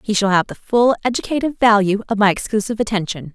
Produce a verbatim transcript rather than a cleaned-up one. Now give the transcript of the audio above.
He shall have the full educative value of my exclusive attention.